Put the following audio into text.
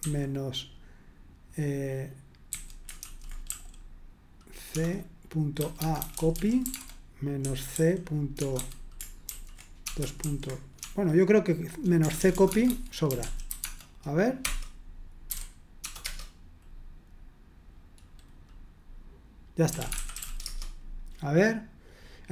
menos c.acopy menos c. Bueno, yo creo que menos c_copy sobra. A ver. Ya está. A ver.